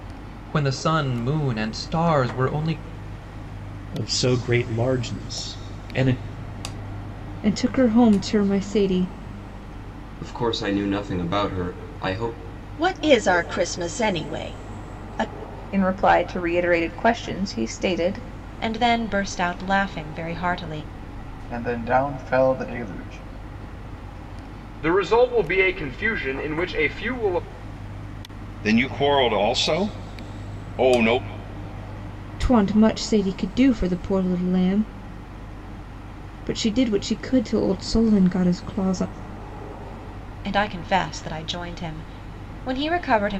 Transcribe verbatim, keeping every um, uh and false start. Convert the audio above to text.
when the sun, moon, and stars were only of so great largeness, and it... and took her home to her Mysadie. Of course I knew nothing about her. I hope... What is our Christmas, anyway? A... In reply to reiterated questions, he stated, and then burst out laughing very heartily. And then down fell the deluge. The result will be a confusion in which a few will... Then you quarreled also? Oh, no. 'Twa'n't much Sadie could do for the poor little lamb. But she did what she could till old Solon got his claws up. And I confess that I joined him. When he recovered him...